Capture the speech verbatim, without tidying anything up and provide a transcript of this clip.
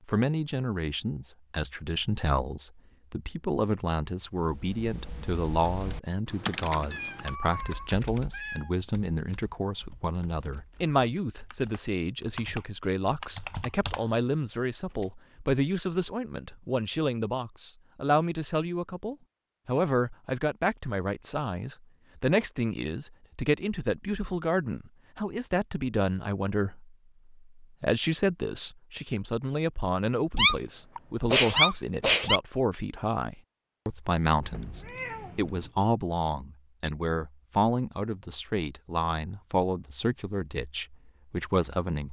For many generations, as tradition tells, the people of Atlantis were obedient to the laws and to the gods, and practiced gentleness and wisdom in their intercourse with one another. "In my youth," said the sage, as he shook his grey locks, "I kept all my limbs very supple by the use of this ointment, one shilling the box. Allow me to sell you a couple? However, I've got back to my right size. The next thing is, to get into that beautiful garden. How is that to be done, I wonder?" As she said this, she came suddenly upon an open place, with a little house in it about four feet high. North by mountains, it was oblong, and where, falling out of the straight line, followed the circular ditch, which was of an